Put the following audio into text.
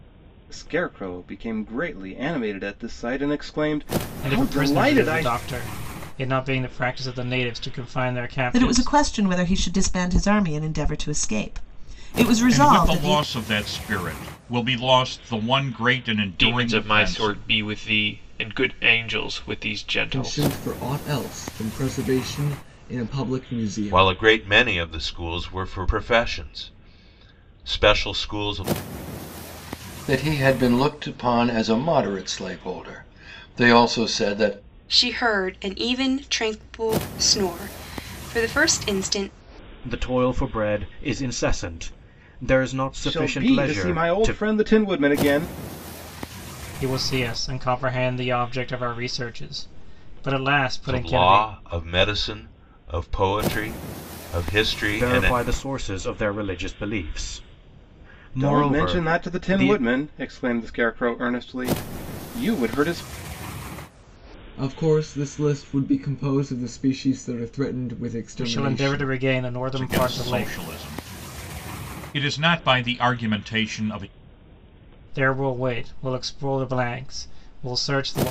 The Scarecrow became greatly animated at this sight and exclaimed, "How delighted I..." Doctor, it not being the practice of the natives to confine their captives. That it was a question whether he should disband his army and endeavor to escape. It was resolved. And with the loss of that spirit will be lost the one great and enduring demons of my sword be with thee, and good angels with these gentles. Concerned for aught else than preservation in a public museum. While a great many of the schools were for professions, special schools of... That he had been looked upon as a moderate slaveholder. They also said that she heard an even, tranquil snore. For the first instant, the toil for bread is incessant. There is not sufficient leisure to see my old friend the Tin Woodman again. He will see us and comprehend the object of our researches. But at last, put in Kennedy, law of medicine, of poetry, of history, verify the sources of their religious beliefs. Moreover, don't mention that to the Tin Woodman, exclaimed the Scarecrow earnestly. You would hurt his... Of course, this list would be composed of the species that are threatened with extermination. We shall endeavor to regain the northern parts of socialism. It is not by the argumentation of... There we'll wait, we'll explore the blanks, we'll search the...